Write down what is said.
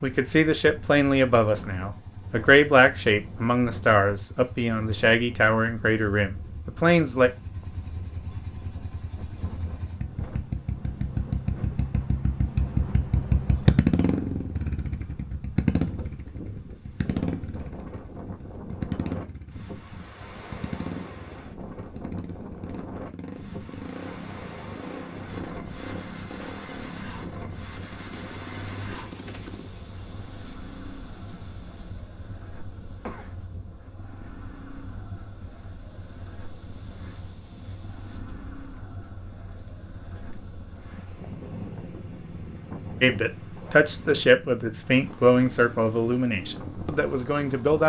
We could see the ship plainly above us now, a gray-black shape among the stars up beyond the shaggy towering crater rim. The planes lay it touched the ship with its faint glowing circle of illumination that was going to build